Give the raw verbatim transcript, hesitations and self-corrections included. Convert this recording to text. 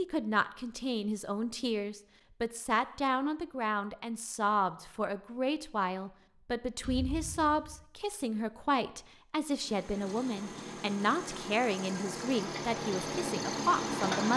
He could not contain his own tears, but sat down on the ground and sobbed for a great while, but between his sobs kissing her quite as if she had been a woman, and not caring in his grief that he was kissing a fox on the mother.